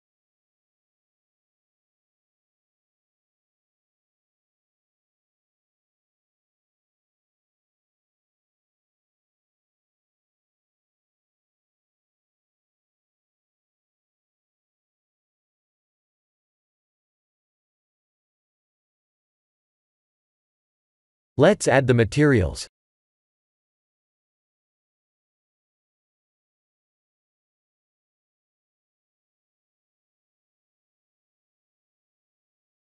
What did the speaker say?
Let's add the materials.